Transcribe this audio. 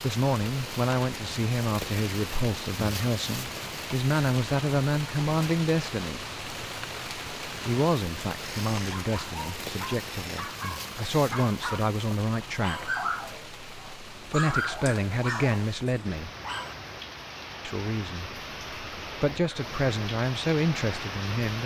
This morning, when I went to see him after his repulse of Van Helsing, his manner was that of a man commanding destiny. He was, in fact, commanding destiny, subjectively. I saw at once that I was on the right track. Phonetic spelling had again misled me, for reason. But just at present I am so interested in him